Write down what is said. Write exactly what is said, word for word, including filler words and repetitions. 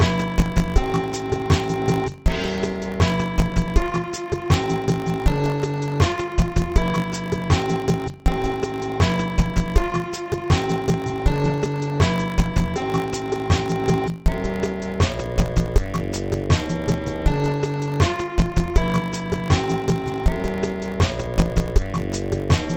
(no speech)